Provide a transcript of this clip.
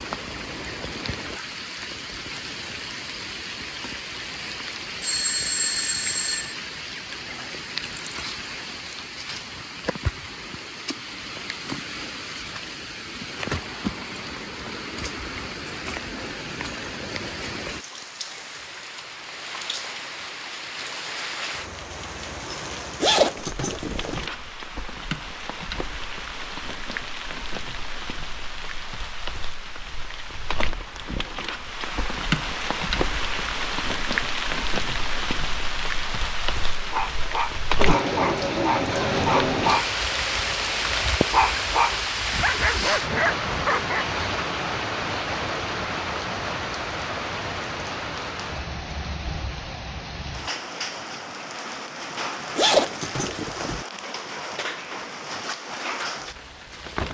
(no speech)